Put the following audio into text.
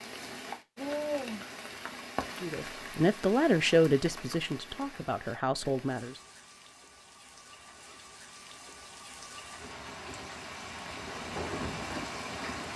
And if the latter showed a disposition to talk about her household matters,